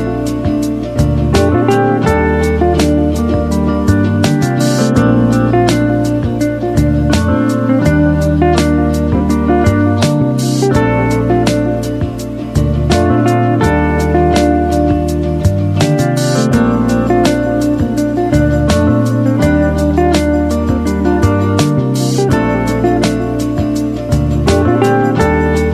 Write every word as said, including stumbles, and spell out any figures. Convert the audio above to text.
(no speech)